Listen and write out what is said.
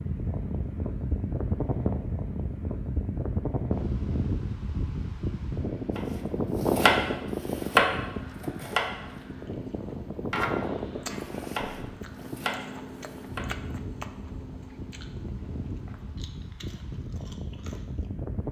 (no speech)